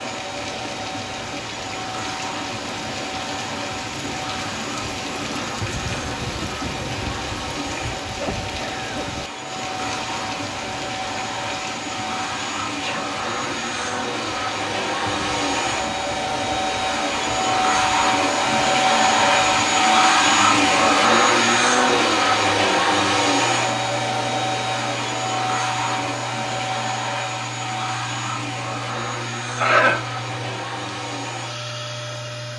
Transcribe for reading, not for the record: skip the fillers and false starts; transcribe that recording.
(no speech)